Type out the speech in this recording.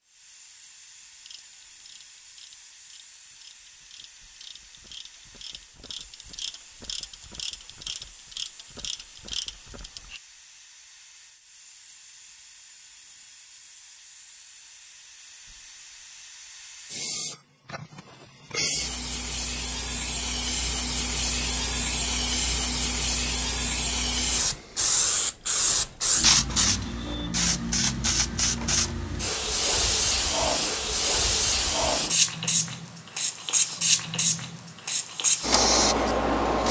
(no speech)